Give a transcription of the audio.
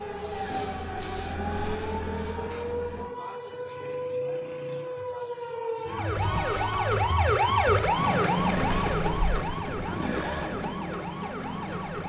(no speech)